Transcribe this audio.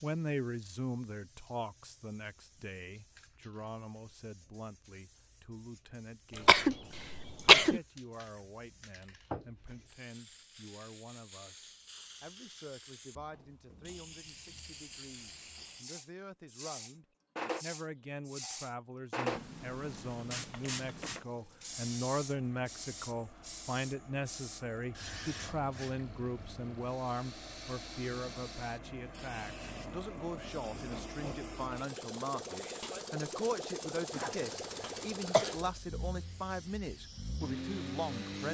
When they resumed their talks the next day, Geronimo said bluntly to Lieutenant Gately, "I bet you are a white man and pretend you are one of us." Every circle is divided into 360 degrees, and as the Earth is round... Never again would travelers in Arizona, New Mexico, and northern Mexico find it necessary to travel in groups and well-armed for fear of Apache attack. Doesn't go short in a stringent financial market, and a courtship without a kiss, even if it lasted only 5 minutes, would be too long for